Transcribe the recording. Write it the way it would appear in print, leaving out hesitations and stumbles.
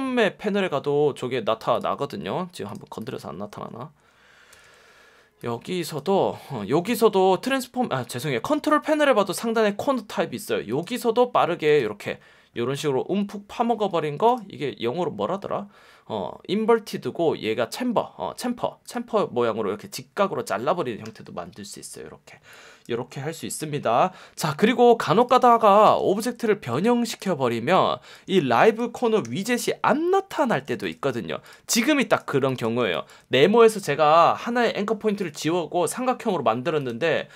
판매 패널에 가도 저게 나타나거든요. 지금 한번 건드려서 안 나타나나? 여기서도 컨트롤 패널에 봐도 상단에 코드 타입이 있어요. 여기서도 빠르게 이렇게 이런 식으로 움푹 파먹어 버린 거, 이게 영어로 뭐라더라? 인버티드고 얘가 챔퍼 모양으로 이렇게 직각으로 잘라버리는 형태도 만들 수 있어요. 이렇게 할 수 있습니다. 자, 그리고 간혹 가다가 오브젝트를 변형시켜 버리면 이 라이브 코너 위젯이 안 나타날 때도 있거든요. 지금이 딱 그런 경우예요. 네모에서 제가 하나의 앵커 포인트를 지우고 삼각형으로 만들었는데